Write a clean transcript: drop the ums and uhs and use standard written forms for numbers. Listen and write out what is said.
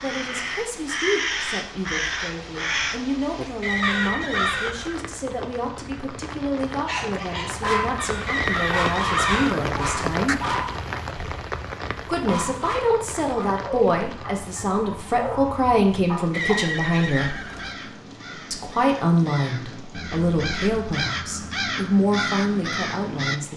But it is Christmas week, said Edith gravely, and you know, Caroline, when Mama is here, she used to say that we ought to be particularly thoughtful of others who are not so happy or we're out as we were this time. Goodness, if I don't settle that boy, as the sound of fretful crying came from the kitchen behind her. It's quite unlined, a little pale perhaps, with more finely cut outlines than